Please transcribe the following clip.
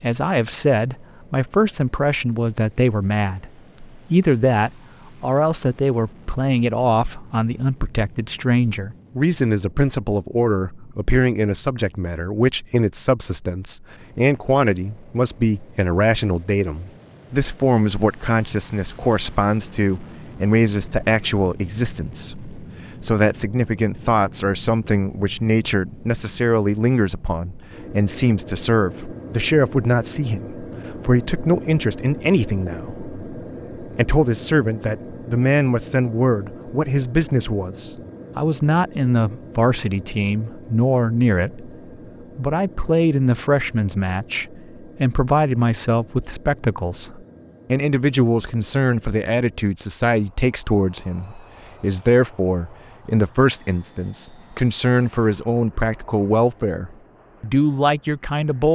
As I have said, my first impression was that they were mad. Either that, or else that they were playing it off on the unprotected stranger. Reason is a principle of order appearing in a subject matter which, in its subsistence and quantity, must be an irrational datum. This forms what consciousness corresponds to and raises to actual existence, so that significant thoughts are something which nature necessarily lingers upon and seems to serve. The sheriff would not see him, for he took no interest in anything now, and told his servant that the man must send word what his business was. I was not in the varsity team, nor near it, but I played in the freshman's match and provided myself with spectacles. An individual's concern for the attitude society takes towards him is therefore, in the first instance, concern for his own practical welfare. Do like your kind of boy.